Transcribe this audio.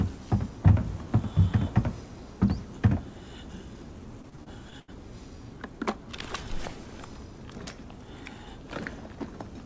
(no speech)